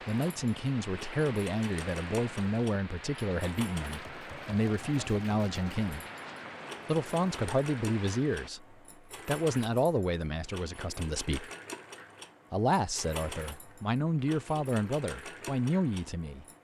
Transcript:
The knights and kings were terribly angry that a boy from nowhere in particular had beaten them, and they refused to acknowledge him king. Little Franz could hardly believe his ears. That wasn't at all the way the master was accustomed to speak. "Alas," said Arthur, "mine own dear father and brother, why kneel ye to me?